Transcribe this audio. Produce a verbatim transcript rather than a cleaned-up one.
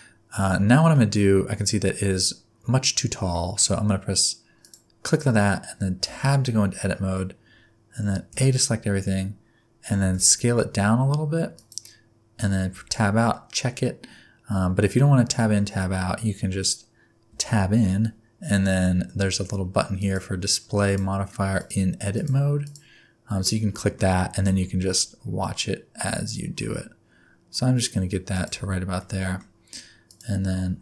Uh, now what I'm going to do, I can see that it is much too tall. So I'm going to press click on that and then tab to go into edit mode and then A to select everything and then scale it down a little bit and then tab out, check it. Um, but if you don't want to tab in, tab out, you can just tab in and then there's a little button here for display modifier in edit mode. Um, so you can click that and then you can just watch it as you do it. So I'm just going to get that to right about there. And then